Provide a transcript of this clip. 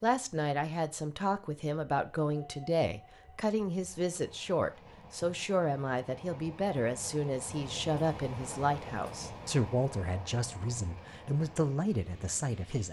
Last night I had some talk with him about going today, cutting his visit short. So sure am I that he'll be better as soon as he's shut up in his lighthouse." Sir Walter had just risen, and was delighted at the sight of his